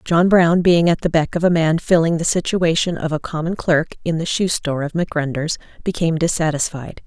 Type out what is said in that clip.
John Brown, being at the beck of a man filling the situation of a common clerk in the shoe store of McGrunders, became dissatisfied.